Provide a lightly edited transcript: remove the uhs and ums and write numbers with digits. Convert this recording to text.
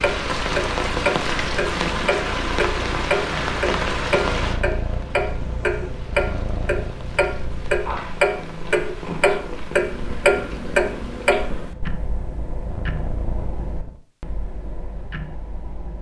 (no speech)